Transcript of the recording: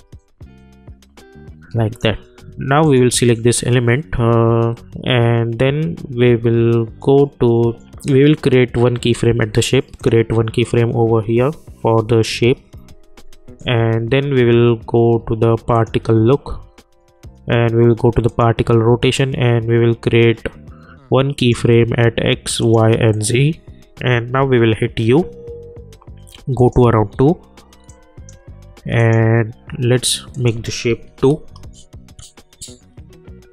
like that. Now we will select this element and then we will create one keyframe at the shape, create one keyframe over here for the shape, and then we will go to the particle look and we will go to the particle rotation and we will create one keyframe at X, Y and Z. And now we will hit U, go to around 2 and let's make the shape 2.